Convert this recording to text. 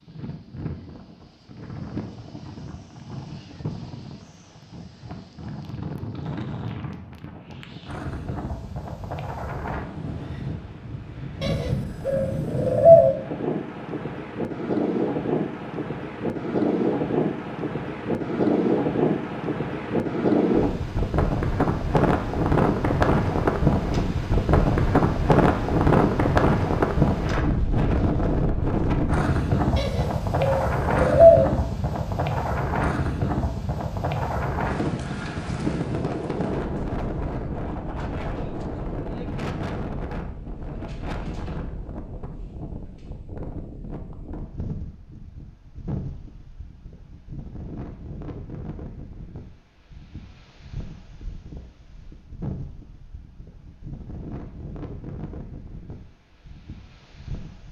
(no speech)